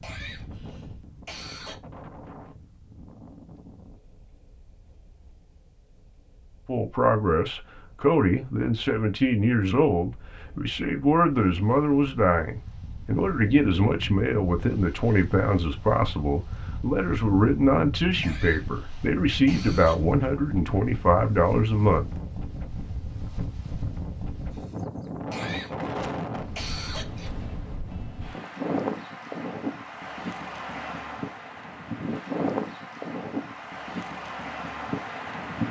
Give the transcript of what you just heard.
Full progress. Cody, then 17 years old, received word that his mother was dying. In order to get as much mail within the 20 pounds as possible, letters were written on tissue paper. They received about $125 a month.